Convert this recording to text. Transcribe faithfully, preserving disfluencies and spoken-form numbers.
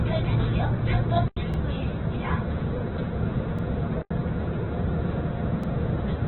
(no speech)